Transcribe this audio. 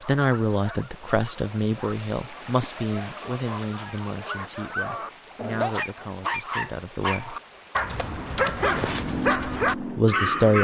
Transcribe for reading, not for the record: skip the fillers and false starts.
Then I realized that the crest of Maybury Hill must be within range of the Martian's heat ray, now that the college was cleared out of the way. Was the stereo